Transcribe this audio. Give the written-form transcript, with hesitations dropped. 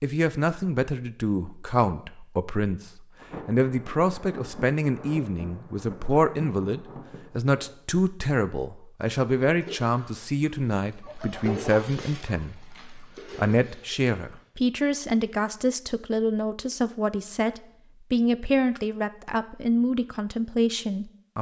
If you have nothing better to do, Count or Prince, and if the prospect of spending an evening with a poor invalid is not too terrible, I shall be very charmed to see you to night between 7 and 10. Annette Scherer. Peters and Augustus took little notice of what he said, being apparently wrapped up in moody contemplation.